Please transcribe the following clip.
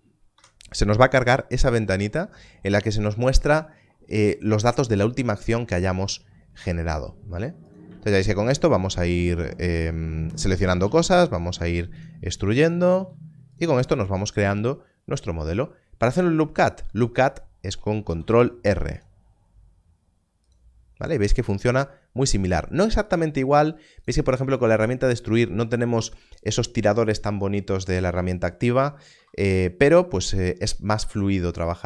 se nos va a cargar esa ventanita en la que se nos muestra los datos de la última acción que hayamos generado, ¿vale? Entonces ya veis que con esto vamos a ir seleccionando cosas, vamos a ir extruyendo y con esto nos vamos creando nuestro modelo. Para hacer un loopcut es con control R. ¿Vale? Y veis que funciona muy similar. No exactamente igual. Veis que, por ejemplo, con la herramienta de extruir no tenemos esos tiradores tan bonitos de la herramienta activa, pero pues es más fluido trabajar.